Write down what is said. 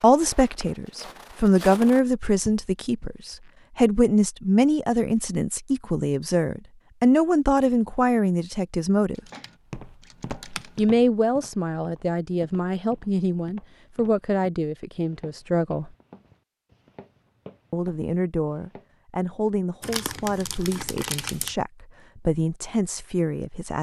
All the spectators, from the governor of the prison to the keepers, had witnessed many other incidents equally absurd, and no one thought of inquiring the detective's motive. You may well smile at the idea of my helping anyone, for what could I do if it came to a struggle? Hold of the inner door, and holding the whole squad of police agents in check by the intense fury of his